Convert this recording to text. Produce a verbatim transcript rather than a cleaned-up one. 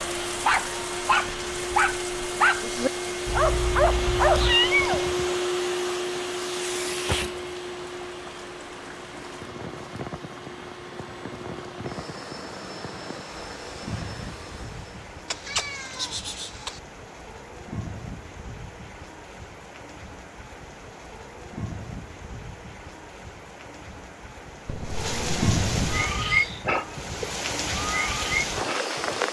(no speech)